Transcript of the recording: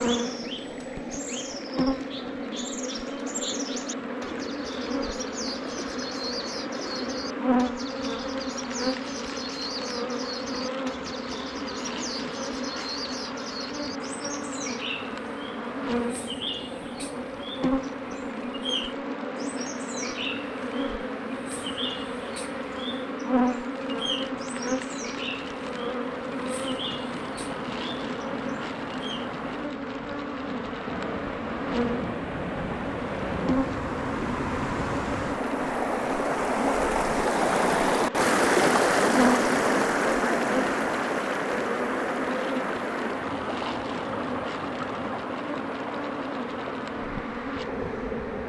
(no speech)